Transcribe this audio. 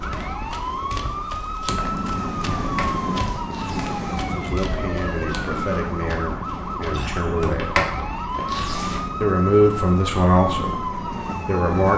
No pain with a prophetic mare and turned away. They were moved from this one also. There were marks